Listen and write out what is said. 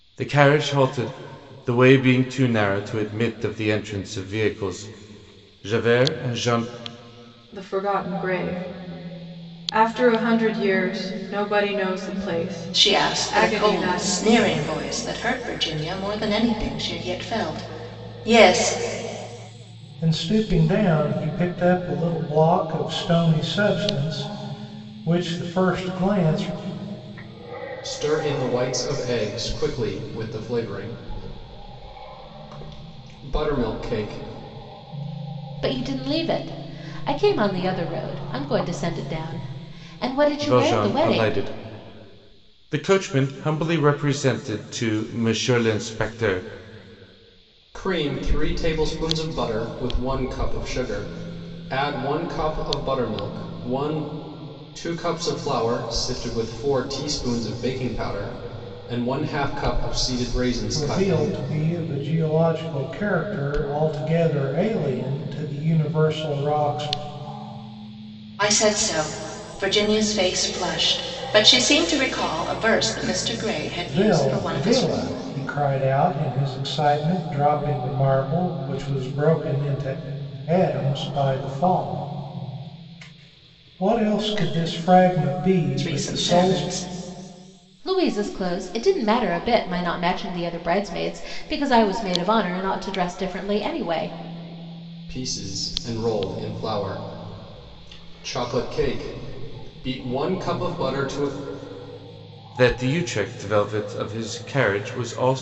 The carriage halted, the way being too narrow to admit of the entrance of vehicles. Javert and Jean... The forgotten grave. After 100 years, nobody knows the place. She asked in a cold, sneering voice that hurt Virginia more than anything she had yet felt. Yes. And stooping down, he picked up a little block of stony substance, which the first glance... Stir in the whites of eggs quickly with the flavoring. Buttermilk cake. But you didn't leave it. I came on the other road. I'm going to send it down. And what did you wear at the wedding? Alighted. The coachman humbly represented to Monsieur l'Inspecteur. Cream 3 tablespoons of butter with 1 cup of sugar. Add 1 cup of buttermilk, 2 cups of flour sifted with 4 teaspoons of baking powder, and 1/2 cup of seeded raisins cut. Revealed to be of a geological character altogether alien to the universal rocks. I said so. Virginia's face flushed, but she seemed to recall a verse that Mr. Gray had used for one of his... he cried out in his excitement, dropping the marble, which was broken into atoms by the fall. What else could this fragment be? Louisa's clothes. It didn't matter a bit my not matching the other bridesmaids, because I was maid of honor and ought to dress differently anyway. Pieces and rolled in flour. Chocolate cake. Beat 1 cup of butter to a... That the Utrecht velvet of his carriage was also